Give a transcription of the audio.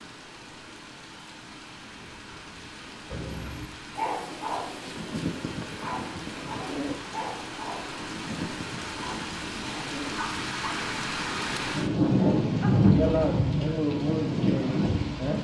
Ela